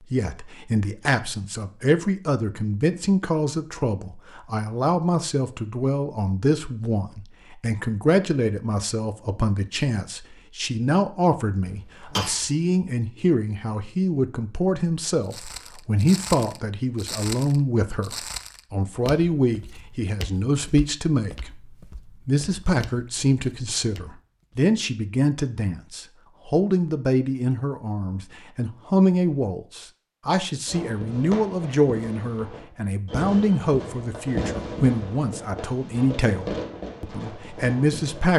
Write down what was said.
Yet, in the absence of every other convincing cause of trouble, I allowed myself to dwell on this one, and congratulated myself upon the chance she now offered me of seeing and hearing how he would comport himself when he thought that he was alone with her. On Friday week, he has no speech to make. Mrs. Packard seemed to consider. Then she began to dance, holding the baby in her arms and humming a waltz. I should see a renewal of joy in her and a bounding hope for the future when once I told any tale. And Mrs. Packard